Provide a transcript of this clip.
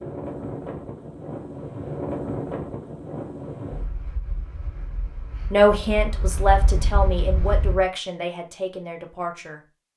No hint was left to tell me in what direction they had taken their departure.